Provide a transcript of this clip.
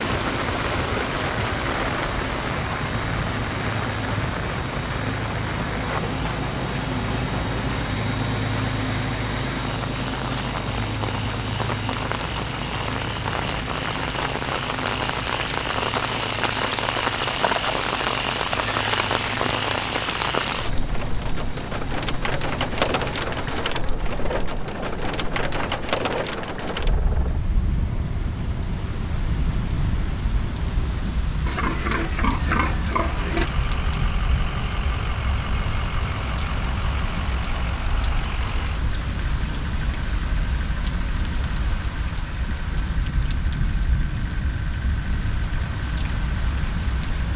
(no speech)